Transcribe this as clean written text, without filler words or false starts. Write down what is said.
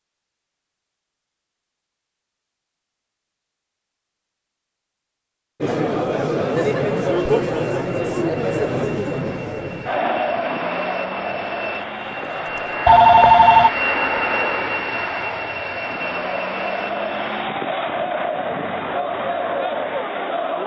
(no speech)